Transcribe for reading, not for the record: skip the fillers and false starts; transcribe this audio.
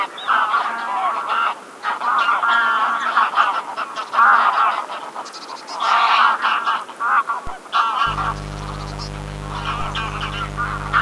(no speech)